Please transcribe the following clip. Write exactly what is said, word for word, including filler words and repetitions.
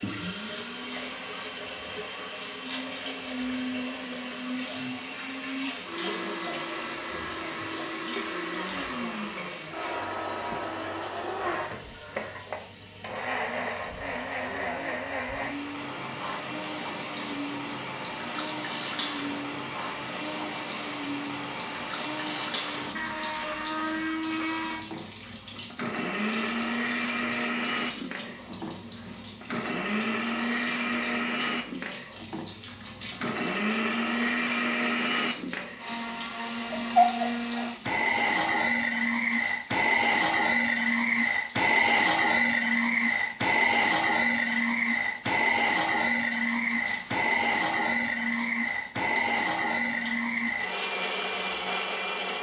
Mhm.